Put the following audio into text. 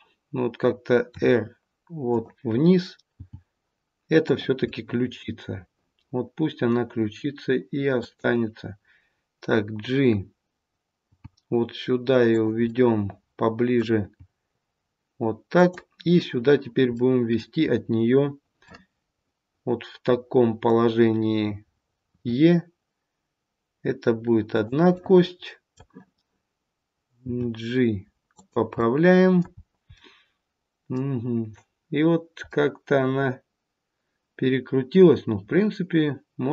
Ну, вот как-то R вот вниз. Это все-таки ключица. Вот пусть она ключицей и останется. Так, G. Вот сюда ее введем поближе. Вот так. И сюда теперь будем ввести от нее вот в таком положении E. Это будет одна кость. G поправляем. И вот как-то она перекрутилась. Но в принципе